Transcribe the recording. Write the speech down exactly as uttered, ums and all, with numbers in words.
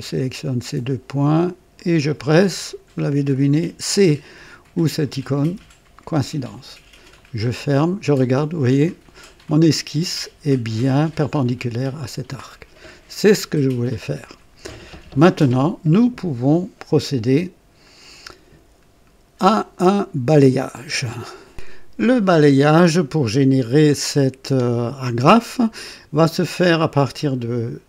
sélectionne ces deux points et je presse, vous l'avez deviné, C ou cette icône coïncidence. Je ferme, je regarde, vous voyez, mon esquisse est bien perpendiculaire à cet arc. C'est ce que je voulais faire. Maintenant, nous pouvons procéder à un balayage. Le balayage pour générer cette euh, agrafe va se faire à partir de